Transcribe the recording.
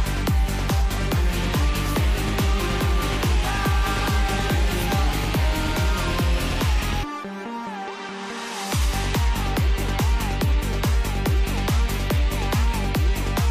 (no speech)